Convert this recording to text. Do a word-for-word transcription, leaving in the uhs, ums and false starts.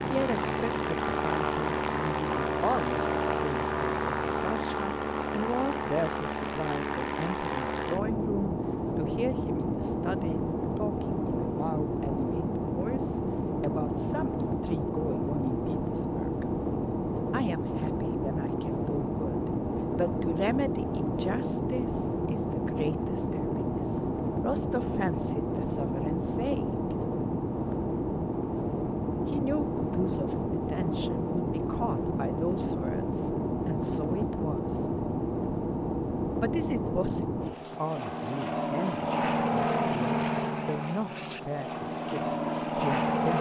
Ihr expected parties can be almost sinister as the usher, and was therefore surprised on entering the drawing room to hear him in the study, talking in a loud, animated voice about some intrigue going on in Petersburg. I am happy when I can do good, but to remedy injustice is the greatest happiness. Rostov fancied the sovereign saying. He knew Kutuzov's attention would be caught by those words, and so it was. But is it possible that all is really ended? Asked Pierre, though not spared the skin. Yes,